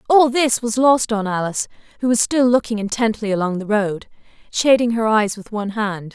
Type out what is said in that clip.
All this was lost on Alice, who was still looking intently along the road, shading her eyes with one hand.